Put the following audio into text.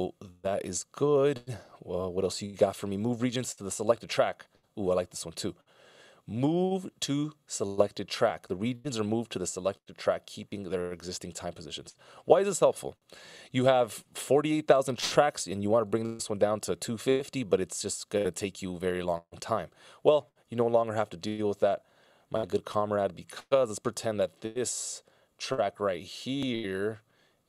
that is good. Well, what else you got for me? Move regions to the selected track. Ooh, I like this one too. Move to selected track. The regions are moved to the selected track, keeping their existing time positions. Why is this helpful? You have 48,000 tracks, and you want to bring this one down to 250, but it's just going to take you a very long time. Well, you no longer have to deal with that, my good comrade, because let's pretend that this track right here